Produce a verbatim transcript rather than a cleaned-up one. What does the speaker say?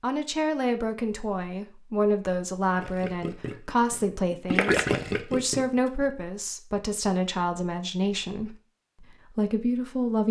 On a chair lay a broken toy, one of those elaborate and costly playthings which serve no purpose but to stun a child's imagination. Like a beautiful, loving